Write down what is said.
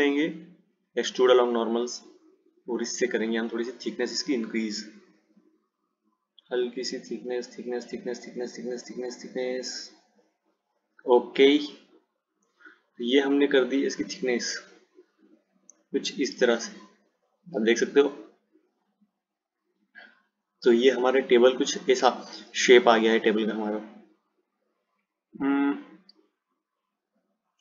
करेंगे extrude along normals, और इससे करेंगे हम थोड़ी सी थिकनेस इसकी इंक्रीज, हल्की सी thickness thickness thickness thickness thickness thickness thickness. Okay, ये हमने कर दी इसकी थिकनेस कुछ इस तरह से, आप देख सकते हो। तो ये हमारे टेबल कुछ ऐसा शेप आ गया है टेबल का हमारा।